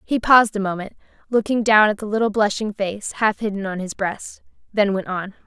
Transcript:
He paused a moment, looking down at the little blushing face half hidden on his breast, then went on.